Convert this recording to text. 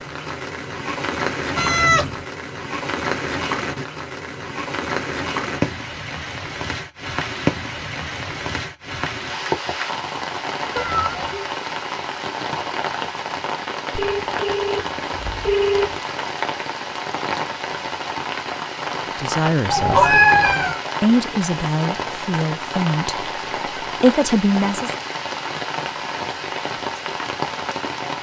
Desirous of. Made Isabel feel faint. If it had been necessary.